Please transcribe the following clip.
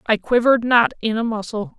I quivered not in a muscle.